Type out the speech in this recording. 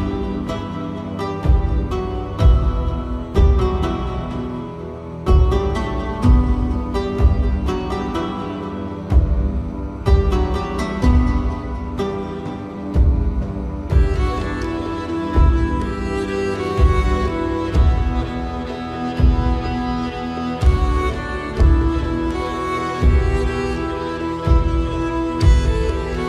(no speech)